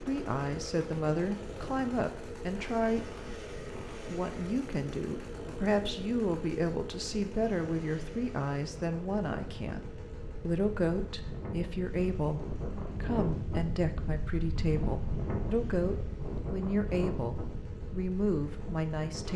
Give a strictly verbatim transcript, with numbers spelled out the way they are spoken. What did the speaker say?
Three Eyes, said the mother, climb up and try what you can do. Perhaps you will be able to see better with your three eyes than One Eye can. Little Goat, if you're able, come and deck my pretty table. Little Goat, when you're able, remove my nice table.